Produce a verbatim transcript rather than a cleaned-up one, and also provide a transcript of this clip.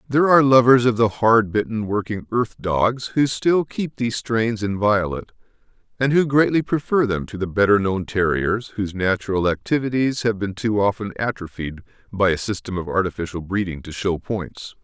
There are lovers of the hard-bitten working earth dogs who still keep these strains inviolate, and who greatly prefer them to the better-known terriers whose natural activities have been too often atrophied by a system of artificial breeding to show points.